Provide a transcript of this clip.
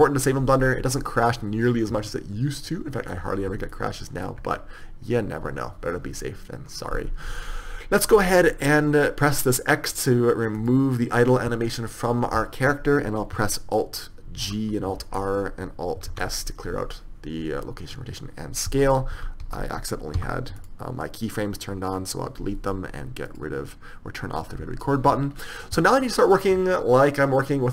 important to save on Blender. It doesn't crash nearly as much as it used to. In fact, I hardly ever get crashes now, but you never know. Better be safe than sorry. Let's go ahead and press this X to remove the idle animation from our character, and I'll press Alt-G and Alt-R and Alt-S to clear out the location, rotation, and scale. I accidentally had my keyframes turned on, so I'll delete them and get rid of or turn off the red record button. So now I need to start working like I'm working with